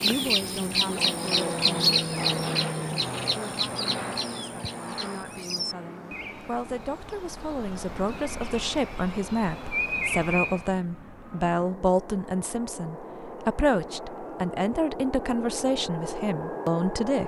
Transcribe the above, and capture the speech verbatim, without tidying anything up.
You boys don't contact me not being the Southern. While the Doctor was following the progress of the ship on his map, several of them, Bell, Bolton and Simpson, approached and entered into conversation with him, alone to Dick.